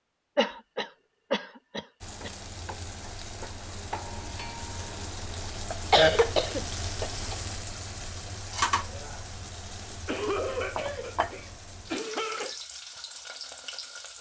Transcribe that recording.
(no speech)